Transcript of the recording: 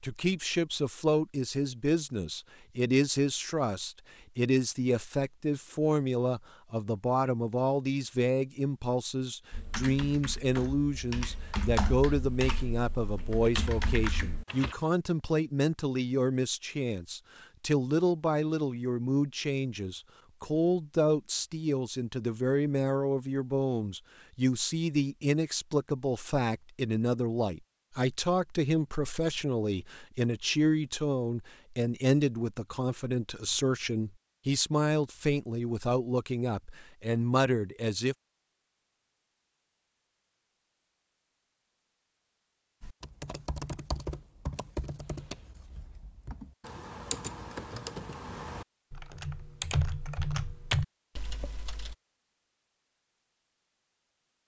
To keep ships afloat is his business. It is his trust. It is the effective formula of the bottom of all these vague impulses, dreams, and illusions that go to the making up of a boy's vocation. You contemplate mentally your mischance, till little by little your mood changes. Cold doubt steals into the very marrow of your bones. You see the inexplicable fact in another light. I talked to him professionally in a cheery tone and ended with the confident assertion. He smiled faintly without looking up and muttered as if